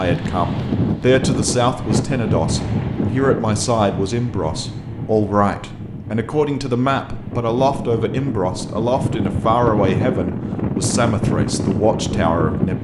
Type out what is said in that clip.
I had come. There to the south was Tenedos, and here at my side was Imbros. All right, and according to the map, but aloft over Imbros, aloft in a faraway heaven, was Samothrace, the watchtower of